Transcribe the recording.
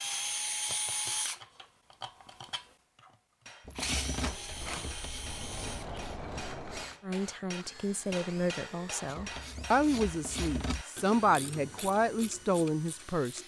Find time to consider the murder also. While he was asleep, somebody had quietly stolen his purse